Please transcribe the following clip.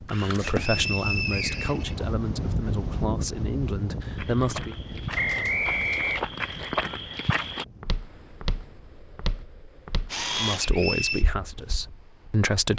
Among the professional and most cultured element of the middle class in England, there must be... must always be hazardous. Interested